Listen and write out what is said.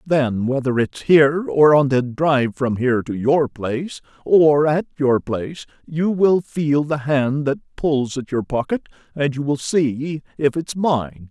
Then, whether it's here or on the drive from here to your place, or at your place, you will feel the hand that pulls at your pocket, and you will see if it's mine.